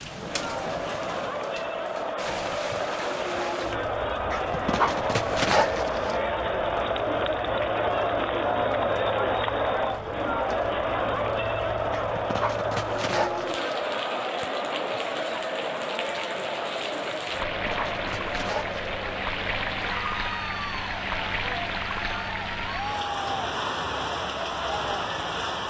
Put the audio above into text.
(no speech)